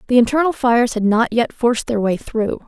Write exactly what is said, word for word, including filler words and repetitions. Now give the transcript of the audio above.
The internal fires had not yet forced their way through.